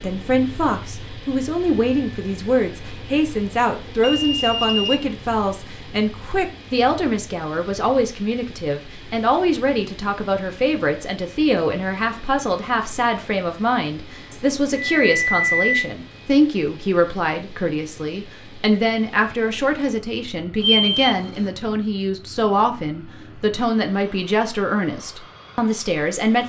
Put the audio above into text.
Then friend Fox, who was only waiting for these words, hastens out, throws himself on the wicked fowls, and quick... The elder Miss Gower was always communicative, and always ready to talk about her favourites and to Theo in her half-puzzled, half-sad frame of mind. This was a curious consolation. "Thank you," he replied courteously, and then, after a short hesitation, began again in the tone he used so often, the tone that might be jest or earnest. On the stairs and met